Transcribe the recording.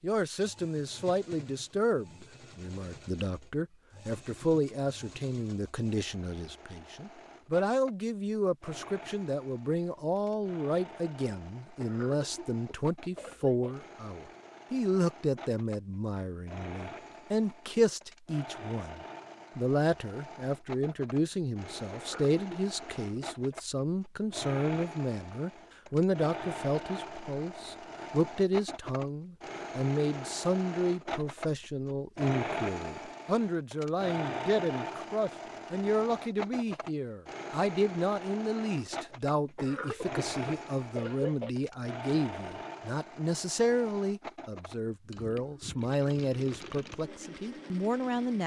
"Your system is slightly disturbed," remarked the doctor, after fully ascertaining the condition of his patient. "But I'll give you a prescription that will bring all right again in less than 24 hours. He looked at them admiringly and kissed each one. The latter, after introducing himself, stated his case with some concern of manner, when the doctor felt his pulse, looked at his tongue, and made sundry professional inquiries. "Hundreds are lying dead and crushed, and you're lucky to be here." I did not in the least doubt the efficacy of the remedy I gave you. "Not necessarily," observed the girl, smiling at his perplexity. "Worn around the neck.